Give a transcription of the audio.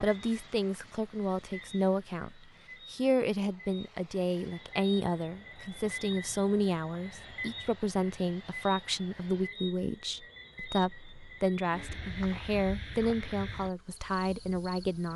but of these things Clerkenwell takes no account. Here it had been a day like any other, consisting of so many hours, each representing a fraction of the weekly wage. Up, then dressed, and her hair, thin and pale-colored, was tied in a ragged knot.